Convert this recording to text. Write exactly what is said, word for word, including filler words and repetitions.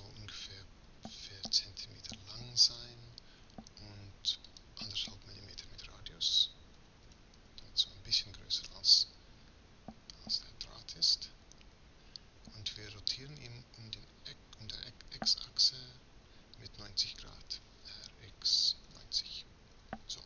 ungefähr vier Zentimeter lang sein und anderthalb Millimeter mit Radius, damit so ein bisschen größer als, als der Draht ist. Und wir rotieren ihn um, den Eck, um der X-Achse mit neunzig Grad, R X neunzig. So.